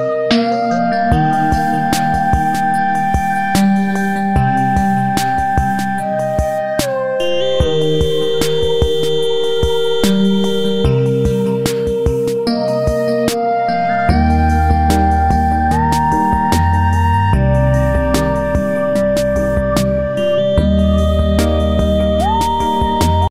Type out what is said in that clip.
(no speech)